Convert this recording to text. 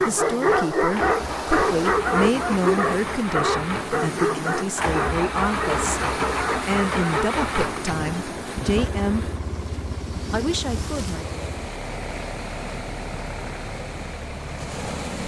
The storekeeper quickly made known her condition at the anti-slavery office, and in double-quick time, J.M. I wish I could, my